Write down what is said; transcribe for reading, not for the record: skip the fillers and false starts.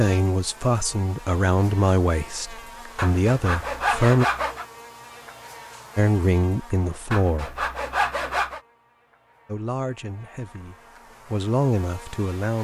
chain was fastened around my waist, and the other firm iron ring in the floor. Though large and heavy, was long enough to allow